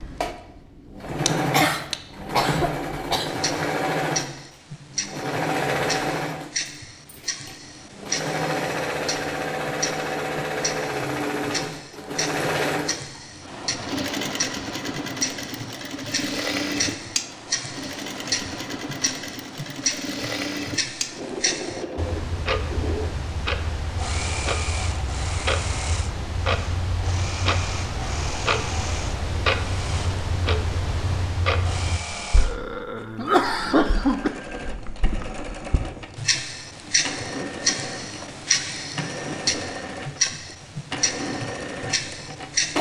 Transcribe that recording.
(no speech)